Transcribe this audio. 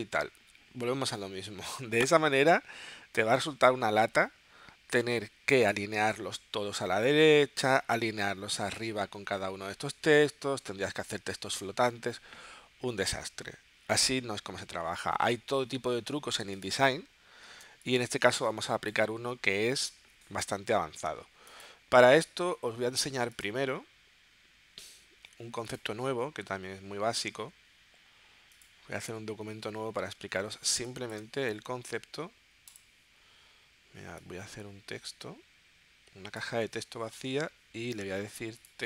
y tal. Volvemos a lo mismo. De esa manera te va a resultar una lata tener que alinearlos todos a la derecha, alinearlos arriba con cada uno de estos textos, tendrías que hacer textos flotantes, un desastre. Así no es como se trabaja. Hay todo tipo de trucos en InDesign y en este caso vamos a aplicar uno que es bastante avanzado. Para esto os voy a enseñar primero un concepto nuevo que también es muy básico. Voy a hacer un documento nuevo para explicaros simplemente el concepto. Mirad, voy a hacer un texto, una caja de texto vacía y le voy a decir